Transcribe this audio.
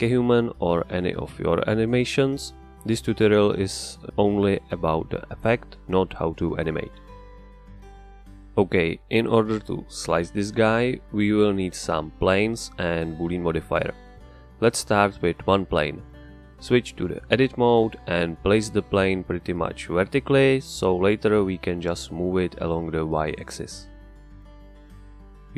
Kehuman or any of your animations. This tutorial is only about the effect, not how to animate. Okay, in order to slice this guy, we will need some planes and boolean modifier. Let's start with one plane. Switch to the edit mode and place the plane pretty much vertically, so later we can just move it along the y-axis.